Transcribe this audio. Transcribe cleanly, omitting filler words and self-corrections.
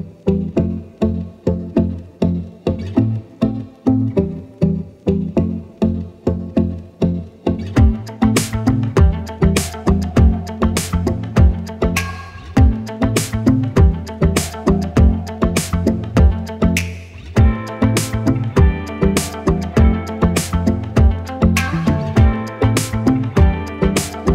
(no speech)